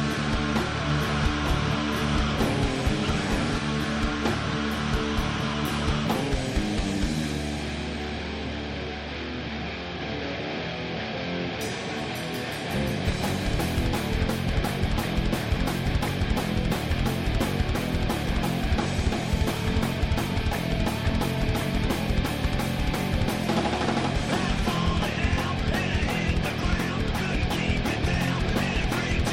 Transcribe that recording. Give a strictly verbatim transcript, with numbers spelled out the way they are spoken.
(no speech)